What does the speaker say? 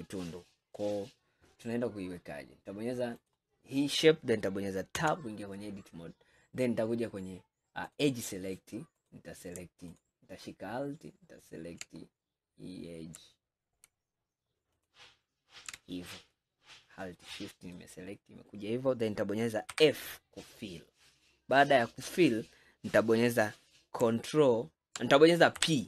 tundu. Kwa tunaenda kuiwekaje? Nitabonyeza hii shape, then nitabonyeza tab kuingia kwenye edit mode. Then nitakuja kwenye edge select, nitaselect, nitashika alt, nitaselect hii edge. Hivyo. Alt shift nimeselect, imekuja hivyo, then nitabonyeza F kufill. Baada ya kufill nitabonyeza control, nitabonyeza P